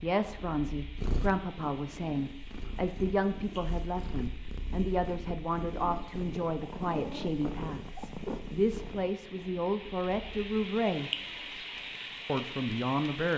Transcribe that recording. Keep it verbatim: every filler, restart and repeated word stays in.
Yes, Ronzi, Grandpapa was saying, as the young people had left them, and the others had wandered off to enjoy the quiet, shady paths. This place was the old Forêt de Rouvray. From beyond the barrier.